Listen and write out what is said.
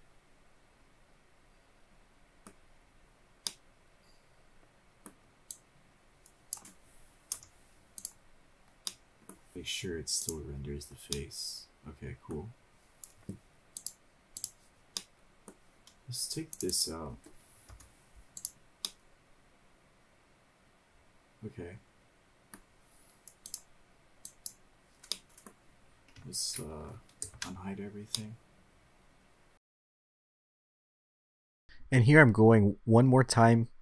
Make sure it still renders the face. Okay, cool. Let's take this out. Okay. Let's unhide everything. And here I'm going one more time